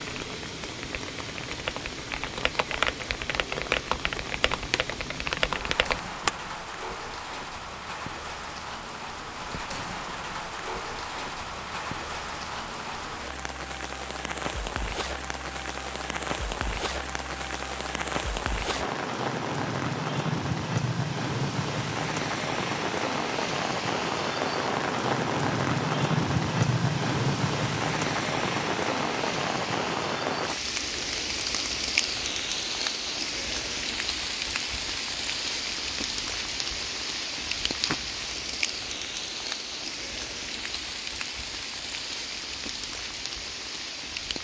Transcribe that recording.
(no speech)